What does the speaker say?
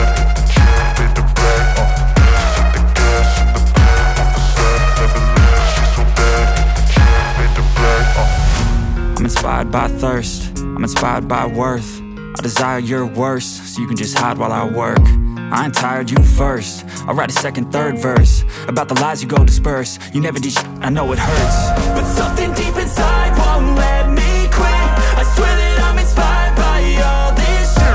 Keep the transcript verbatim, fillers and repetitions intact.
I'm inspired by thirst, I'm inspired by worth. I desire your worst, so you can just hide while I work. I ain't tired, you first. I'll write a second, third verse about the lies you go disperse. You never did shit, I know it hurts, but something deep inside won't let me quit. I swear that I'm inspired by all this shit.